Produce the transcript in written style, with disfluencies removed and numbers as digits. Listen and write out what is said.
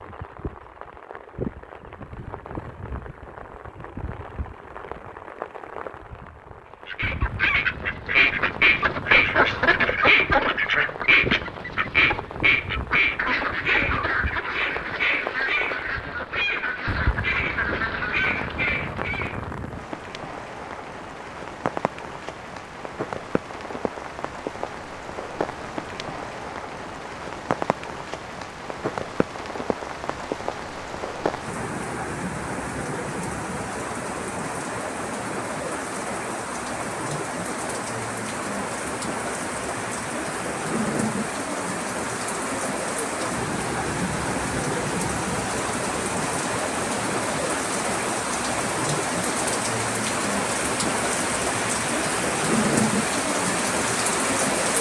(no speech)